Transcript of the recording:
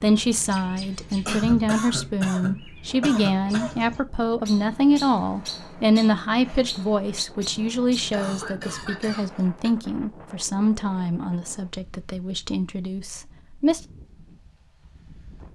Then she sighed, and putting down her spoon, she began, apropos of nothing at all, and in the high-pitched voice which usually shows that the speaker has been thinking for some time on the subject that they wish to introduce.